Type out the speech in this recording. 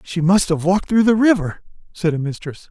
"She must have walked through the river," said a mistress.